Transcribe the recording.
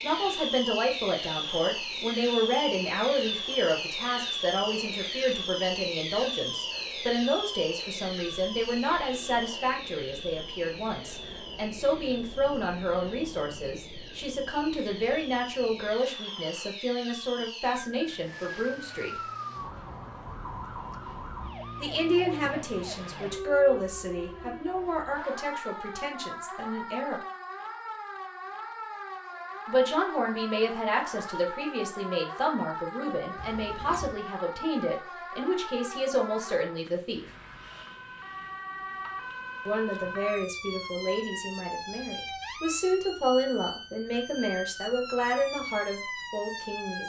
Novels had been delightful at Downport when they were read in hourly fear of the tasks that always interfered to prevent any indulgence. But in those days, for some reason, they were not as satisfactory as they appeared once, and so being thrown on her own resources, she succumbed to the very natural girlish weakness of feeling a sort of fascination for Broome Street. The Indian habitations which girdle this city have no more architectural pretensions than an Arab. But John Hornby may have had access to the previously made thumb mark of Reuben, and may possibly have obtained it, in which case he is almost certainly the thief. One of the various beautiful ladies he might have married was soon to fall in love and make a marriage that would gladden the heart of old King Lear.